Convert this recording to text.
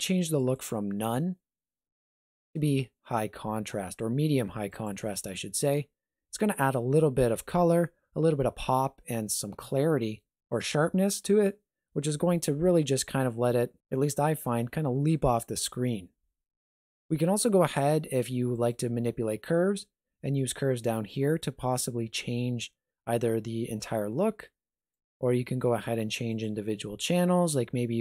change the look from none to be high contrast, or medium high contrast, I should say. It's going to add a little bit of color, a little bit of pop, and some clarity or sharpness to it, which is going to really just kind of let it, at least I find, kind of leap off the screen. We can also go ahead, if you like to manipulate curves, and use curves down here to possibly change either the entire look, or you can go ahead and change individual channels, like maybe